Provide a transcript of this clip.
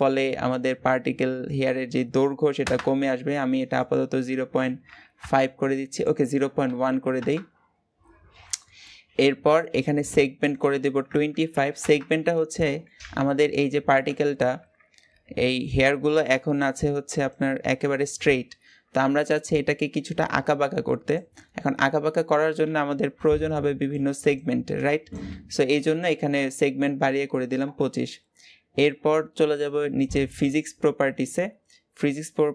ফলে আমাদের পার্টিকেল হেয়ারের যে দৈর্ঘ্য সেটা কমে আসবে। আমি এটা আপাতত 0.5 করে দিচ্ছি, ওকে 0.1 করে দেই। এরপর এখানে সেগমেন্ট করে দেব 25। সেগমেন্টটা হচ্ছে আমাদের এই যে পার্টিকেলটা, এই হেয়ারগুলো এখন আছে হচ্ছে আপনার একেবারে স্ট্রেইট, তো আমরা চাচ্ছি এটাকে কিছুটা আঁকাবাঁকা করতে। এখন আঁকাবাঁকা করার জন্য আমাদের প্রয়োজন হবে বিভিন্ন সেগমেন্টের, রাইট? সো এই জন্য এখানে সেগমেন্ট বাড়িয়ে করে দিলাম 25। এরপর চলে যাব নিচে ফিজিক্স প্রপার্টিসে। ফিজিক্স